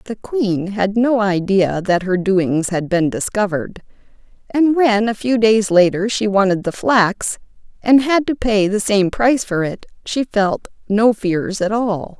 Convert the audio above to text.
The queen had no idea that her doings had been discovered, and when a few days later she wanted the flax and had to pay the same price for it, she felt no fears at all.